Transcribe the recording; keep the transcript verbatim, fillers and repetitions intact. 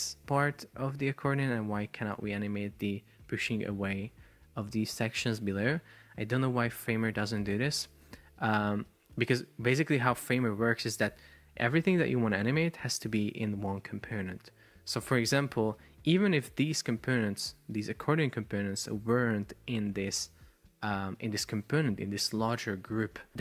part of the accordion, and why cannot we animate the pushing away of these sections below? I don't know why Framer doesn't do this, um, because basically how Framer works is that everything that you want to animate has to be in one component. So for example, even if these components, these accordion components, weren't in this um, in this component, in this larger group,